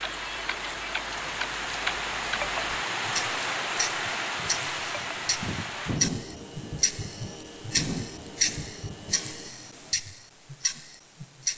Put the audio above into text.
(no speech)